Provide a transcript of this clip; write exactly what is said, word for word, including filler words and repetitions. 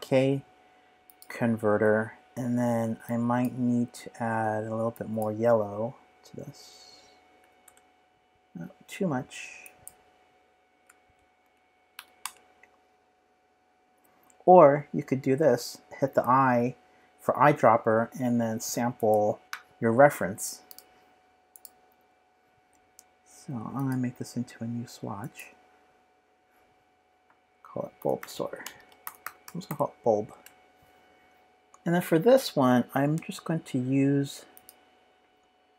K converter, and then I might need to add a little bit more yellow to this. Not too much. Or you could do this, hit the I for eyedropper, and then sample your reference. So I'm going to make this into a new swatch. Call it Bulbasaur. I'm just going to call it Bulb. And then for this one, I'm just going to use